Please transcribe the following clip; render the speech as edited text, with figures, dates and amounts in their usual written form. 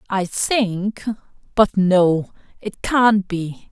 I think, but no, it can't be.